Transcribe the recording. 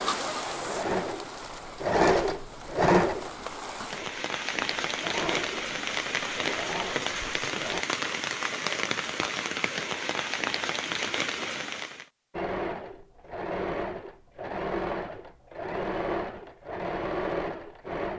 (no speech)